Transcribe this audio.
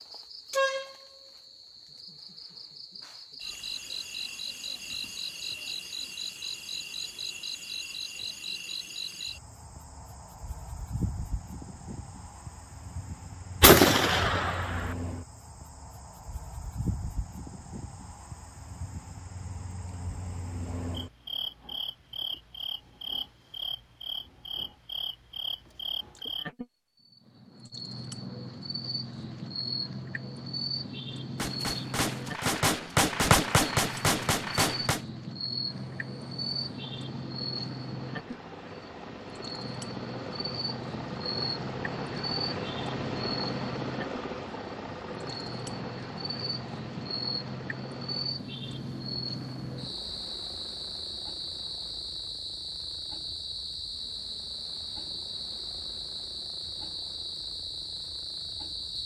(no speech)